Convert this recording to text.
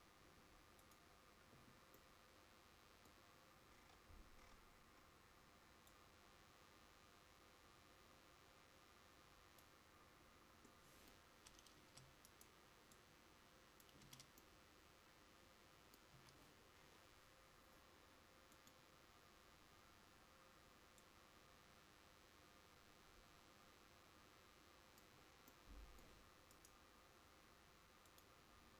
(no speech)